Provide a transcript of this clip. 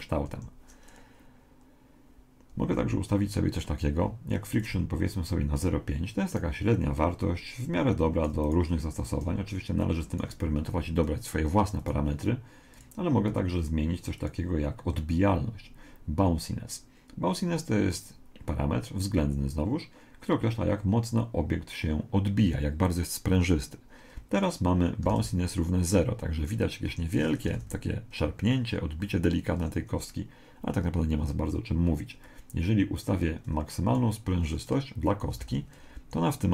kształtem. Mogę także ustawić sobie coś takiego jak friction, powiedzmy sobie na 0,5. To jest taka średnia wartość, w miarę dobra do różnych zastosowań. Oczywiście należy z tym eksperymentować i dobrać swoje własne parametry, ale mogę także zmienić coś takiego jak odbijalność, bounciness. Bounciness to jest parametr względny znowuż, który określa, jak mocno obiekt się odbija, jak bardzo jest sprężysty. Teraz mamy bounciness równe 0, także widać jakieś niewielkie takie szarpnięcie, odbicie delikatne tej kostki, a tak naprawdę nie ma za bardzo o czym mówić. Jeżeli ustawię maksymalną sprężystość dla kostki, to ona w tym